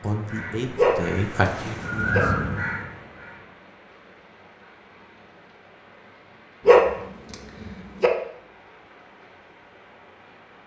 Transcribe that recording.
On the eighth day, Kakifu listened.